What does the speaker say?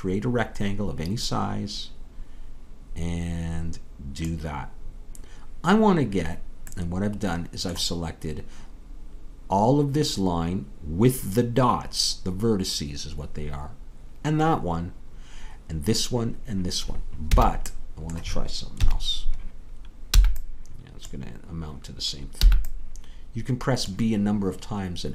create a rectangle of any size, and do that. I want to get, and what I've done is I've selected all of this line with the dots, the vertices is what they are, and that one, and this one, and this one. But I want to try something else. Yeah, it's going to amount to the same thing. You can press B a number of times and